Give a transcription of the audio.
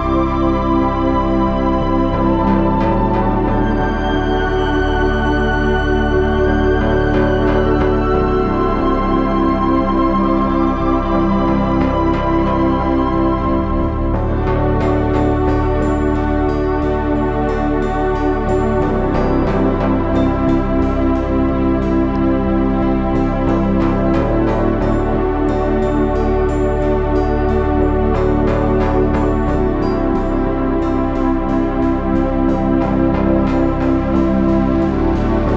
(no speech)